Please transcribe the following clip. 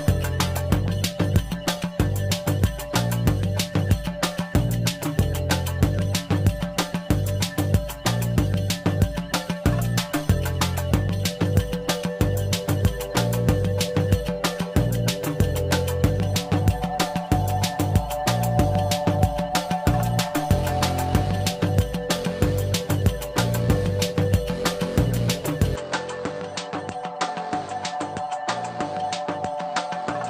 (no speech)